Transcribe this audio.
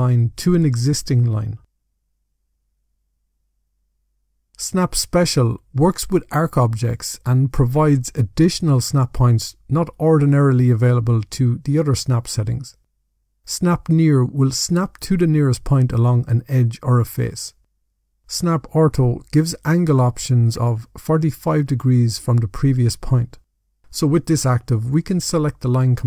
line to an existing line. Snap Special works with arc objects and provides additional snap points not ordinarily available to the other snap settings. Snap Near will snap to the nearest point along an edge or a face. Snap Ortho gives angle options of 45 degrees from the previous point. So with this active, we can select the line